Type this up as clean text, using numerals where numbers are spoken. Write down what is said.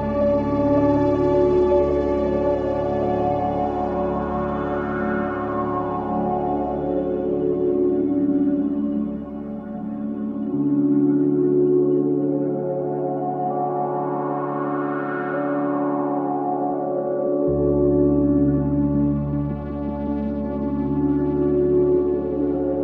(no speech)